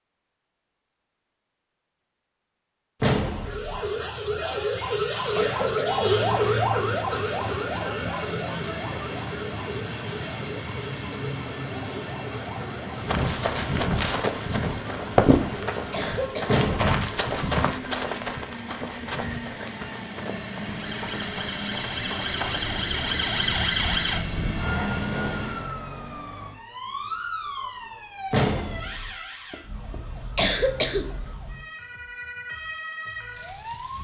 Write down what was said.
(no speech)